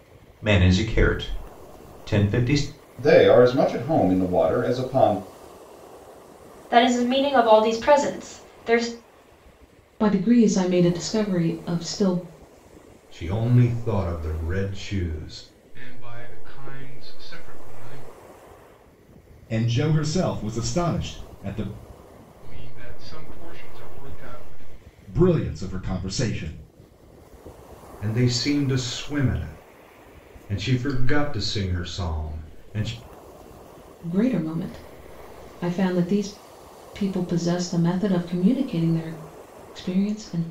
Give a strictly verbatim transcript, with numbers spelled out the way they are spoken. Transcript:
Manage a carrot. ten fifty. They are as much at home in the water as upon. That is the meaning of all these presents. There's... By degrees I made a discovery of still... She only thought of the red shoes. And by the kinds separately. And Jo herself was astonished at the... mean that some portions are worked out. Brilliance of her conversation. And they seemed to swim in it. And she forgot to sing her song. And she... Greater moment. I found that these people possessed a method of communicating their experience and